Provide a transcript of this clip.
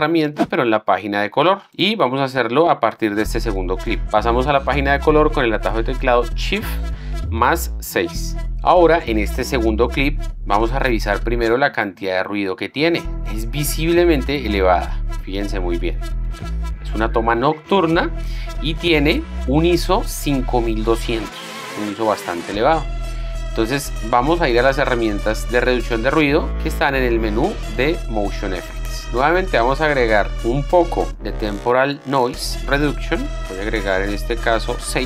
herramienta, pero en la página de color, y vamos a hacerlo a partir de este segundo clip. Pasamos a la página de color con el atajo de teclado Shift más 6. Ahora en este segundo clip vamos a revisar primero la cantidad de ruido que tiene. Es visiblemente elevada, fíjense muy bien. Es una toma nocturna y tiene un ISO 5200, un ISO bastante elevado. Entonces vamos a ir a las herramientas de reducción de ruido que están en el menú de Motion Effects. Nuevamente vamos a agregar un poco de Temporal Noise Reduction. Voy a agregar en este caso 6.